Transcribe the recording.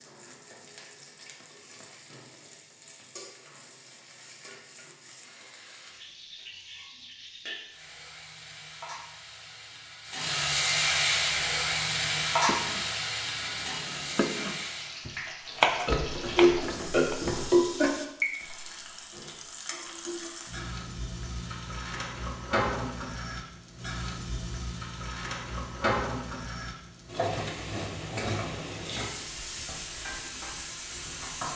(no speech)